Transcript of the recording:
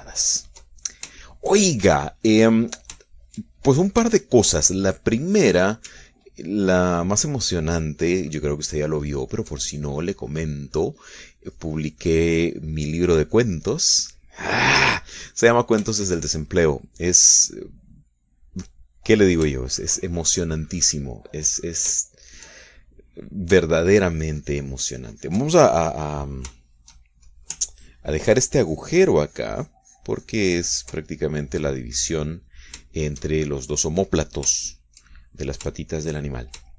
Oiga, pues un par de cosas. La primera, la más emocionante, yo creo que usted ya lo vio, pero por si no le comento, publiqué mi libro de cuentos. Se llama Cuentos desde el desempleo. ¿Qué le digo yo? Es emocionantísimo. Es verdaderamente emocionante. Vamos a dejar este agujero acá, porque es prácticamente la división entre los dos omóplatos de las patitas del animal.